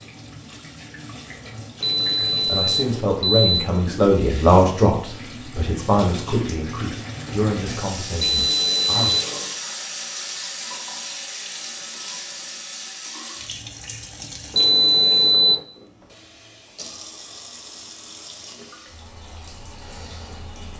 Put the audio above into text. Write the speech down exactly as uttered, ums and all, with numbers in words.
and I soon felt the rain coming slowly in large drops, but its violence quickly increased. During this conversation, I was...